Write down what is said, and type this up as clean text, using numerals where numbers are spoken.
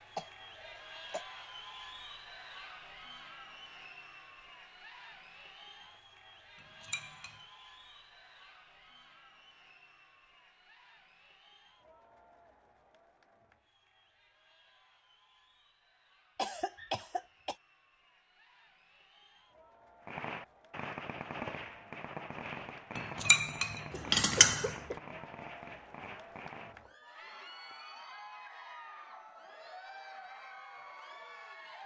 (no speech)